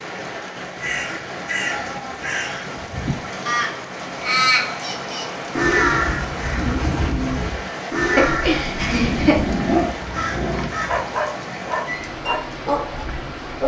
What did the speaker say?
(no speech)